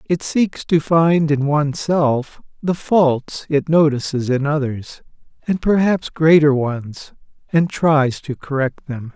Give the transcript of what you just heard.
It seeks to find in oneself the faults it notices in others, and perhaps greater ones, and tries to correct them.